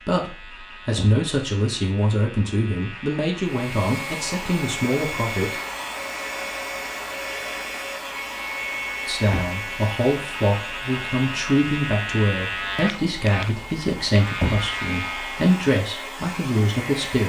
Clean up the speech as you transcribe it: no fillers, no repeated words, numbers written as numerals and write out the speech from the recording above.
But as no such elysium was open to him, the Major went on, accepting the smaller profit. Down, a whole flock would come trooping back to earth, as discarded his eccentric costume, and dressed like a reasonable spirit.